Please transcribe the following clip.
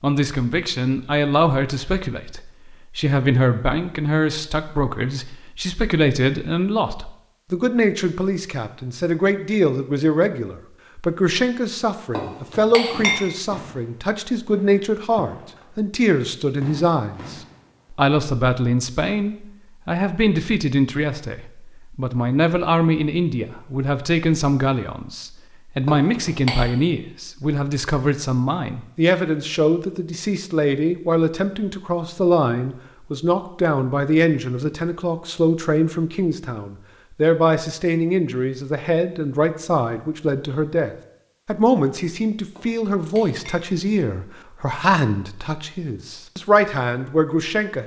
On this conviction, I allow her to speculate. She had been her bank and her stockbrokers. She speculated and lost. The good-natured police captain said a great deal that was irregular, but Grushenka's suffering, a fellow creature's suffering, touched his good-natured heart, and tears stood in his eyes. I lost a battle in Spain. I have been defeated in Trieste, but my naval army in India will have taken some galleons, and my Mexican pioneers will have discovered some mine. The evidence showed that the deceased lady, while attempting to cross the line, was knocked down by the engine of the 10 o'clock slow train from Kingstown, thereby sustaining injuries of the head and right side which led to her death. At moments he seemed to feel her voice touch his ear, her hand touch his right hand where Grushenka